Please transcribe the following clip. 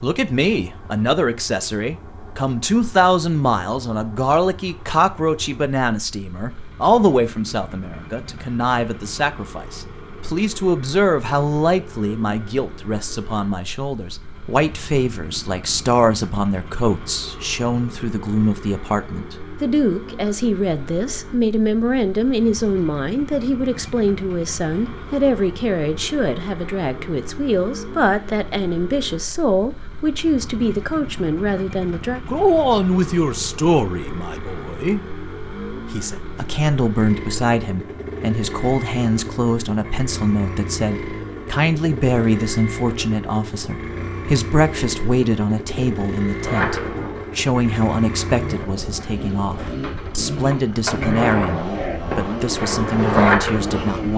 Look at me, another accessory. Come 2,000 miles on a garlicky, cockroachy banana steamer, all the way from South America to connive at the sacrifice. Pleased to observe how lightly my guilt rests upon my shoulders. White favors, like stars upon their coats, shone through the gloom of the apartment. The Duke, as he read this, made a memorandum in his own mind that he would explain to his son that every carriage should have a drag to its wheels, but that an ambitious soul would choose to be the coachman rather than the driver. Go on with your story, my boy, he said. A candle burned beside him, and his cold hands closed on a pencil note that said, "Kindly bury this unfortunate officer." His breakfast waited on a table in the tent, showing how unexpected was his taking off. Splendid disciplinarian, but this was something the volunteers did not want.